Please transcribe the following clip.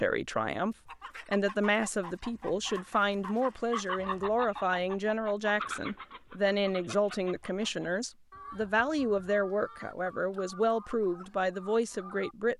military triumph, and that the mass of the people should find more pleasure in glorifying General Jackson than in exalting the commissioners. The value of their work, however, was well proved by the voice of Great Britain.